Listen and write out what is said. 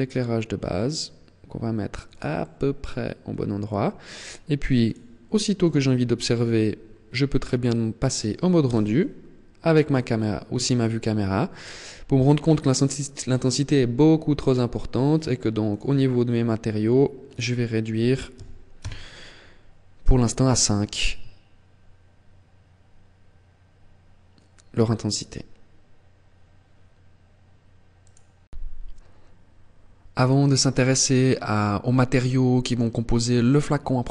Éclairage de base, qu'on va mettre à peu près au bon endroit. Et puis, aussitôt que j'ai envie d'observer, je peux très bien passer au mode rendu avec ma caméra, aussi ma vue caméra, pour me rendre compte que l'intensité est beaucoup trop importante et que donc au niveau de mes matériaux, je vais réduire pour l'instant à 5 leur intensité. Avant de s'intéresser aux matériaux qui vont composer le flacon